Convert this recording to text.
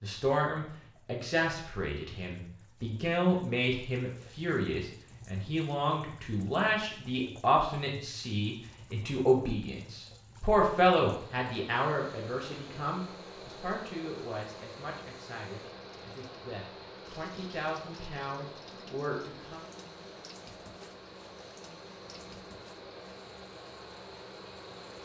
The storm exasperated him. The gale made him furious, and he longed to lash the obstinate sea into obedience. Poor fellow, had the hour of adversity come, his part too was as much excited as if the £20,000 were to come.